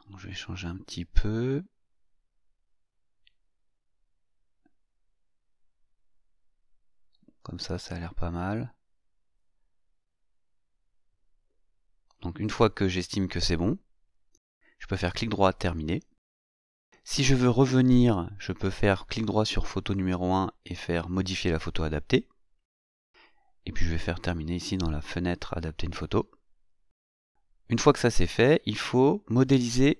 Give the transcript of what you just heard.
Donc, je vais changer un petit peu. Comme ça a l'air pas mal. Donc une fois que j'estime que c'est bon, je peux faire clic droit, terminer. Si je veux revenir, je peux faire clic droit sur photo numéro 1 et faire modifier la photo adaptée. Et puis je vais faire terminer ici dans la fenêtre adapter une photo. Une fois que ça c'est fait, il faut modéliser